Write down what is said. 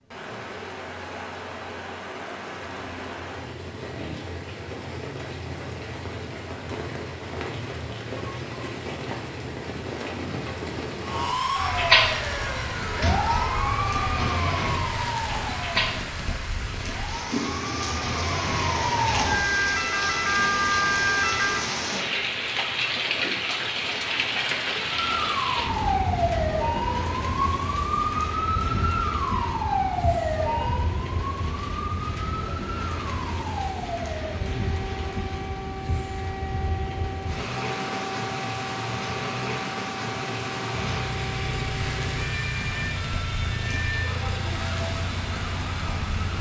(no speech)